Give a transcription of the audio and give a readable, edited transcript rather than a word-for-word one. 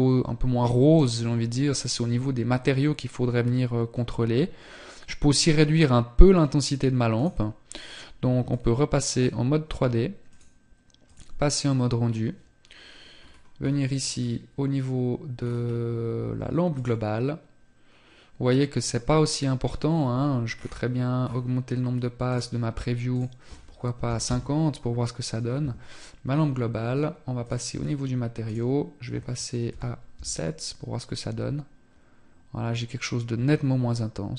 un peu moins rose, j'ai envie de dire. Ça, c'est au niveau des matériaux qu'il faudrait venir contrôler. Je peux aussi réduire un peu l'intensité de ma lampe. Donc, on peut repasser en mode 3D, passer en mode rendu, venir ici au niveau de la lampe globale. Vous voyez que c'est pas aussi important, hein. Je peux très bien augmenter le nombre de passes de ma preview, pourquoi pas à 50 pour voir ce que ça donne. Ma lampe globale, on va passer au niveau du matériau, je vais passer à 7 pour voir ce que ça donne. Voilà, j'ai quelque chose de nettement moins intense.